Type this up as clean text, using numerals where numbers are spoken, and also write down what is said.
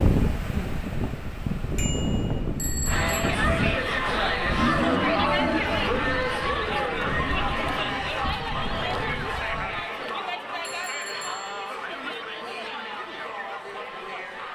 (no speech)